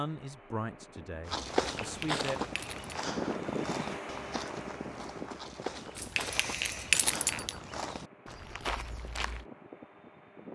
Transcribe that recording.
The sun is bright today. The sweet air.